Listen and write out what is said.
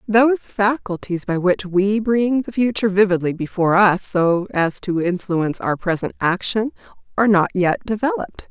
Those faculties by which we bring the future vividly before us so as to influence our present action are not yet developed.